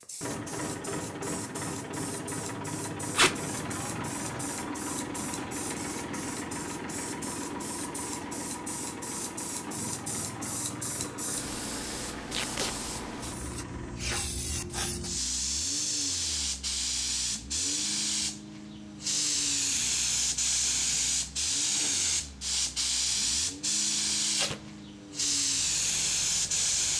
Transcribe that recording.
(no speech)